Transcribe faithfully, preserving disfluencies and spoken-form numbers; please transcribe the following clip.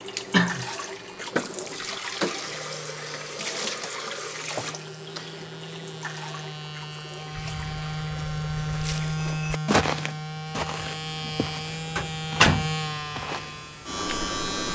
(no speech)